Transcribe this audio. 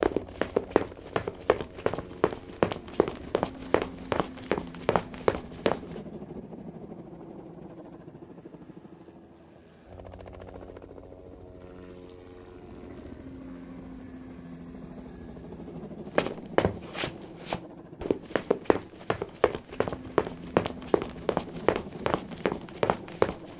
(no speech)